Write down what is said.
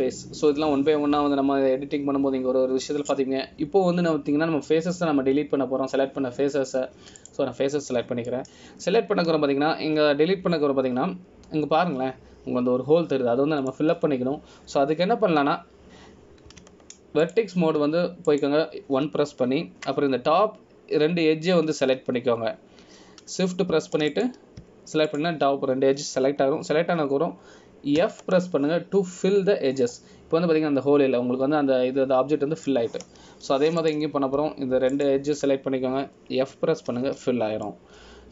Face. So இதெல்லாம் 1 by 1 வந்து நம்ம எடிட்டிங் பண்ணும்போது இங்கே ஒரு விஷயத்தில் பார்த்தீங்க. இப்போ வந்து பார்த்தீங்கன்னா நம்ம ஃபேஸஸை நம்ம டெலீட் பண்ண போகிறோம். செலக்ட் பண்ண ஃபேஸஸை. ஸோ நான் ஃபேஸஸ் செலக்ட் பண்ணிக்கிறேன். செலக்ட் பண்ணக்கிறோம் பார்த்தீங்கன்னா இங்கே டெலீட் பண்ணக்கிறோம் பார்த்தீங்கன்னா இங்கே பாருங்களேன் உங்களுக்கு வந்து ஒரு ஹோல் தெரியுது. அது வந்து நம்ம ஃபில்அப் பண்ணிக்கணும். ஸோ அதுக்கு என்ன பண்ணலான்னா வெர்டெக்ஸ் மோடு வந்து போய்க்கோங்க 1 ப்ரெஸ் பண்ணி அப்புறம் இந்த டாப் 2 எட்ஜை வந்து செலக்ட் பண்ணிக்கோங்க. ஷிஃப்ட் ப்ரெஸ் பண்ணிவிட்டு செலக்ட் பண்ணால் டாப் 2 எட்ஜ் செலக்ட் ஆகும். செலக்ட் ஆனதுக்கப்புறம் F ப்ரெஸ் பண்ணுங்கள் டு ஃபில் த எட்ஜஸ். இப்போ வந்து பார்த்திங்கன்னா அந்த ஹோல் இல்லை உங்களுக்கு வந்து அந்த அந்த ஆப்ஜெக்ட் வந்து ஃபில் ஆகிட்டு. ஸோ அதே மாதிரி இங்கேயும் பண்ண போகிறோம். இந்த 2 எட்ஜஸ் செலக்ட் பண்ணிக்கோங்க. F ப்ரெஸ் பண்ணுங்கள் ஃபில் ஆயிரும்.